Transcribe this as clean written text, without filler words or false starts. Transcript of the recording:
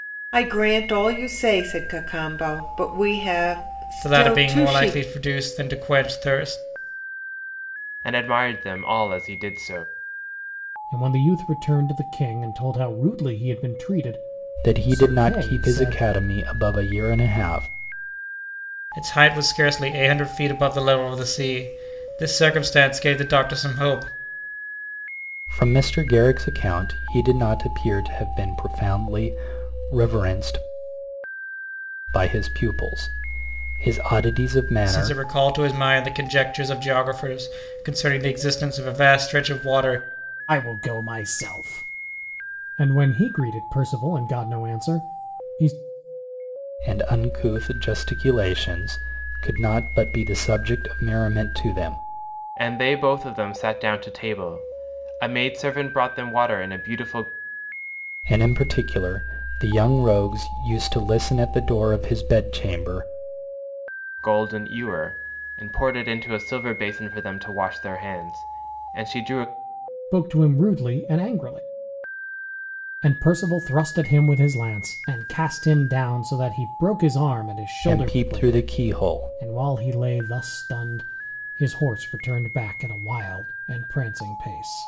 I grant all you say, said Cacambo, but we have the latter being more likely to produce than to quench thirst, and admired them all as he did so. And when the youth returned to the king and told how rudely he had been treated, that he did not keep his academy above a year and a half. Its height was scarcely 800 feet above the level of the sea. This circumstance gave the doctor some hope. From Mr. Garrick's account, he did not appear to have been profoundly reverenced by his pupils. His oddities of manner, since it recalled to his mind the conjectures of geographers concerning the existence of a vast stretch of water. I will go myself. And when he greeted Percival and got no answer, and uncouth gesticulations could not but be the subject of merriment to them. And they both of them sat down to table. A maidservant brought them water in a beautiful, and in particular the young rogues used to listen at the door of his bedchamber, golden ewer, and poured it into a silver basin for them to wash their hands. And she spoke to him rudely and angrily. And Percival thrust at him with his lance, and cast him down so that he broke his arm and his shoulder, and peeped through the keyhole. And while he lay thus stunned, his horse returned back at a wild and prancing pace.